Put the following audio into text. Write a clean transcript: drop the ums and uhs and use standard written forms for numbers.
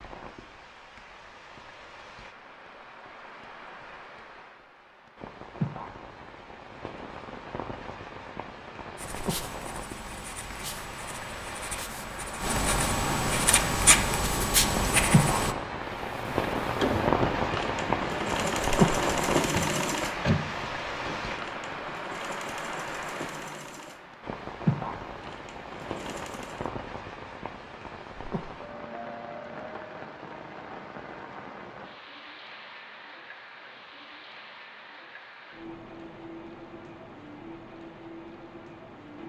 (no speech)